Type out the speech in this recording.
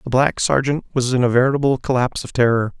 The black sergeant was in a veritable collapse of terror.